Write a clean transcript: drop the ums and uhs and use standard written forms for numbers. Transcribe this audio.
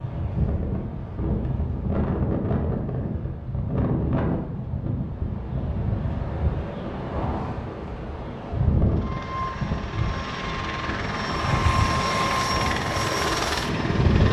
(no speech)